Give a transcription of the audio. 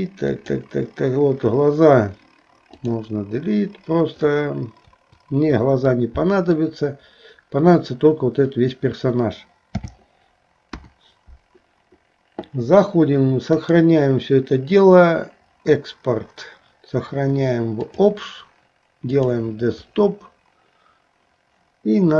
Так, вот глаза можно делить, просто мне глаза не понадобятся, понадобится только вот этот весь персонаж. Заходим, сохраняем все это дело, экспорт, сохраняем в Ops, делаем десктоп и на